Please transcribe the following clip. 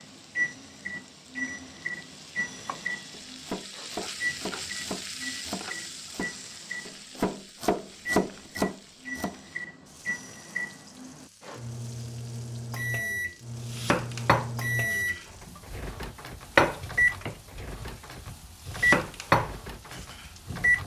(no speech)